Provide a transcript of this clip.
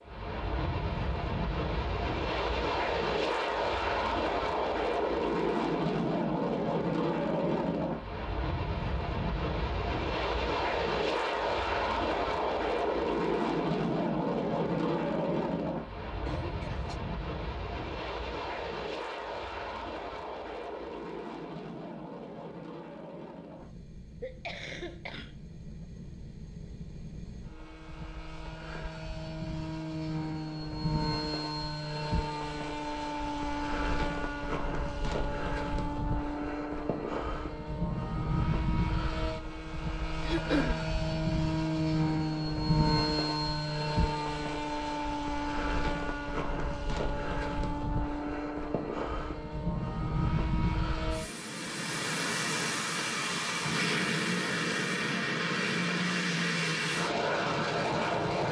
(no speech)